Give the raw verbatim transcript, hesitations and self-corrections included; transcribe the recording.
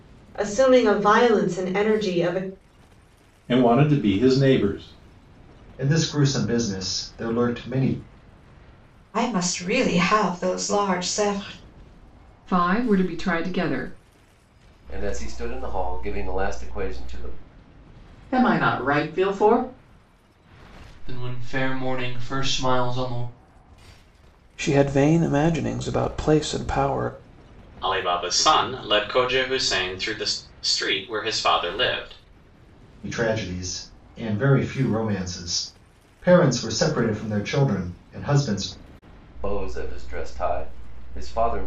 assuming a violence and energy of a... and wanted to be his neighbors. In this gruesome business, there lurked many. I must really have those large Sèvres. Five were to be tried together. And as he stood in the hall, giving the last equation to them. Am I not right, Villefort? Then when fair morning first smiles on the... She had vain imaginings about place and power. Ali Baba's son led Khoja Hussain through the street where his father lived. Tragedies, and very few romances. Parents were separated from their children, and husbands... Bows at his dress tie. His father